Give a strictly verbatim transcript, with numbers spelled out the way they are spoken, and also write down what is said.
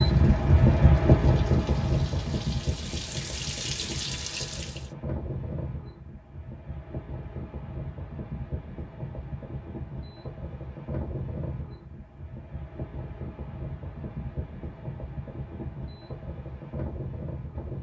(no speech)